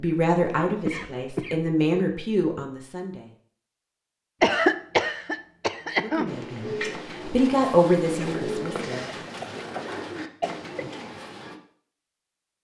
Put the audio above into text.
be rather out of his place in the manor pew on the Sunday. But he got over this on Christmas Day.